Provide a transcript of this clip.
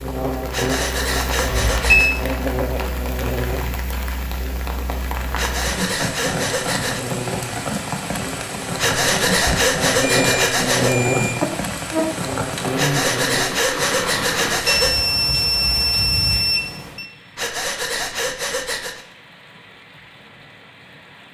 (no speech)